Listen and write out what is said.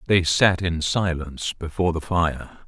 They sat in silence before the fire.